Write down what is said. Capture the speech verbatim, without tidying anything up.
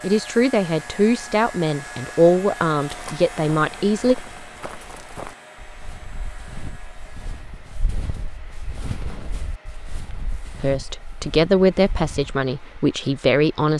It is true they had two stout men, and all were armed, yet they might easily... Hurst, together with their passage money, which he very honestly